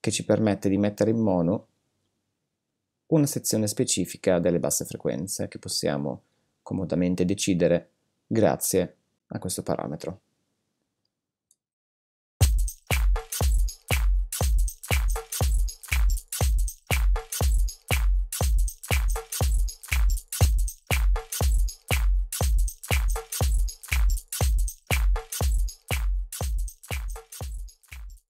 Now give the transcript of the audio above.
che ci permette di mettere in mono una sezione specifica delle basse frequenze che possiamo comodamente decidere grazie a questo parametro.